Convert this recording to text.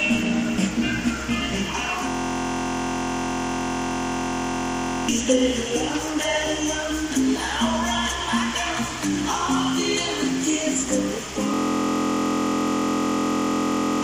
(no speech)